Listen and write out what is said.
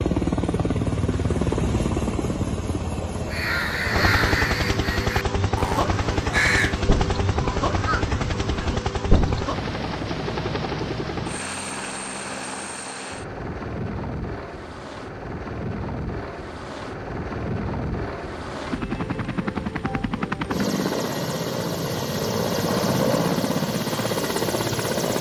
(no speech)